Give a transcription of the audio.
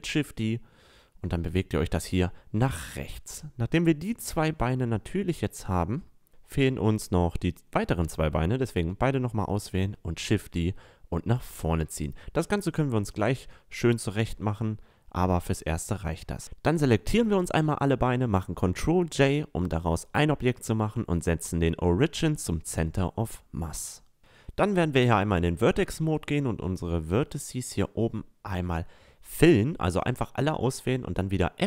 Shift-D und dann bewegt ihr euch das hier nach rechts. Nachdem wir die 2 Beine natürlich jetzt haben, fehlen uns noch die weiteren 2 Beine, deswegen beide nochmal auswählen und Shift-D und nach vorne ziehen. Das Ganze können wir uns gleich schön zurecht machen, aber fürs Erste reicht das. Dann selektieren wir uns einmal alle Beine, machen Ctrl-J, um daraus ein Objekt zu machen und setzen den Origin zum Center of Mass. Dann werden wir hier einmal in den Vertex-Mode gehen und unsere Vertices hier oben einmal fillen, also einfach alle auswählen und dann wieder